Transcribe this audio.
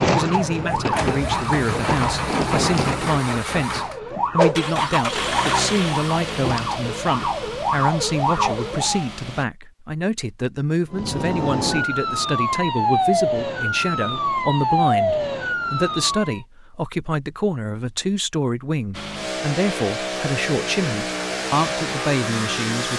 It was an easy matter to reach the rear of the house by simply climbing a fence, and we did not doubt that seeing the light go out in the front, our unseen watcher would proceed to the back. I noted that the movements of anyone seated at the study table were visible, in shadow, on the blind, and that the study occupied the corner of a 2-storied wing, and therefore had a short chimney. Arced at the bathing machines with